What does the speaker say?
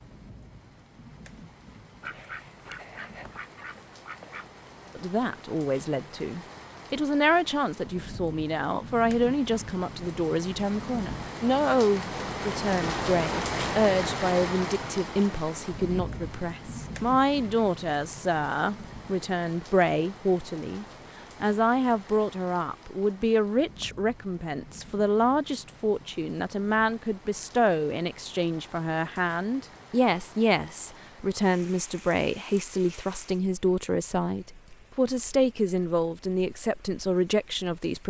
But that always led to. It was a narrow chance that you saw me now, for I had only just come up to the door as you turned the corner. No, returned Gray, urged by a vindictive impulse he could not repress. My daughter, sir, returned Bray haughtily, as I have brought her up, would be a rich recompense for the largest fortune that a man could bestow in exchange for her hand. Yes, returned Mr. Bray, hastily thrusting his daughter aside. What a stake is involved in the acceptance or rejection of these